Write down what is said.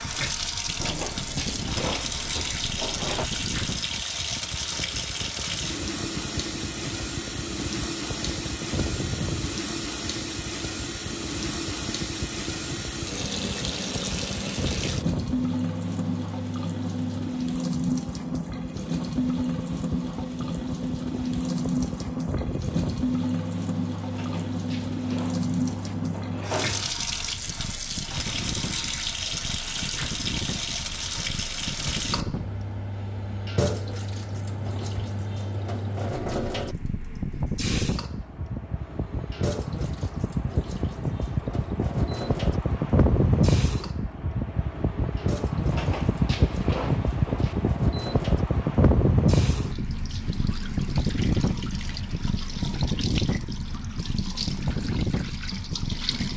(no speech)